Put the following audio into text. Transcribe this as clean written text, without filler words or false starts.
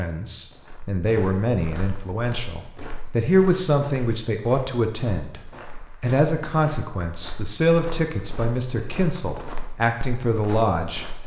friends, and they were many and influential, that here was something which they ought to attend, and as a consequence the sale of tickets by Mr. Kinsale, acting for the lodge,